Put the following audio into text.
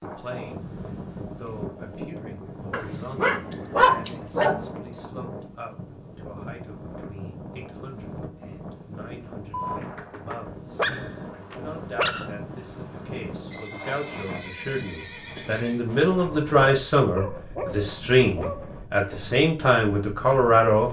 plane, though appearing horizontal, and insensibly sloped up to a height of between 800 and 900 feet above the sea. I do not doubt that this is the case, for the gauchos assure you that in the middle of the dry summer, the stream, at the same time with the Colorado